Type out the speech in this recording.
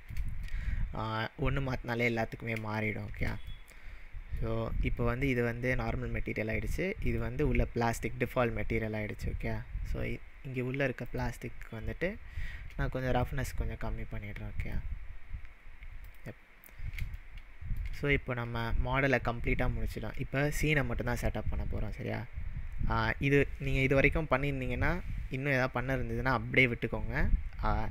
ஒன்று மாற்றினாலே எல்லாத்துக்குமே மாறிடும். ஓகே, ஸோ இப்போ வந்து இது வந்து நார்மல் மெட்டீரியல் ஆகிடுச்சு. இது வந்து உள்ள பிளாஸ்டிக் டிஃபால்ட் மெட்டீரியல் ஆகிடுச்சு. ஓகே, ஸோ இங்கே உள்ளே இருக்க பிளாஸ்டிக் வந்துட்டு நான் கொஞ்சம் ரஃப்னஸ் கொஞ்சம் கம்மி பண்ணிடுறேன். ஓகே, ஸோ இப்போ நம்ம மாடலை கம்ப்ளீட்டாக முடிச்சிடலாம். இப்போ சீனை மட்டும்தான் செட்டப் பண்ண போகிறோம். சரியா, இது நீங்கள் இது வரைக்கும் பண்ணியிருந்தீங்கன்னா இன்னும் எதாவது பண்ண இருந்ததுன்னா அப்படியே விட்டுக்கோங்க.